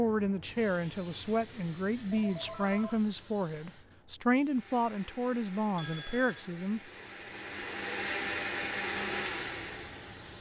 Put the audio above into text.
forward in the chair until the sweat in great beads sprang from his forehead, strained and fought and tore at his bonds in a paroxysm